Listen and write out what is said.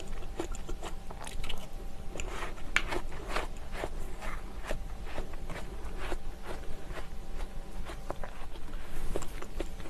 (no speech)